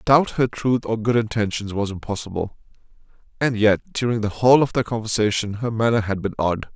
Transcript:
doubt her truth or good intentions was impossible. And yet, during the whole of their conversation, her manner had been odd.